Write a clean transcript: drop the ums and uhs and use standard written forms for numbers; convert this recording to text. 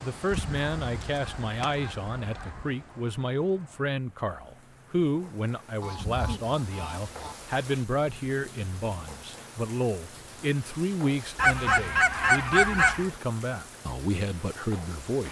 The first man I cast my eyes on at the creek was my old friend Carl, who, when I was last on the isle, had been brought here in bonds. But lo, in 3 weeks and a day, they did in truth come back. We had but heard their voice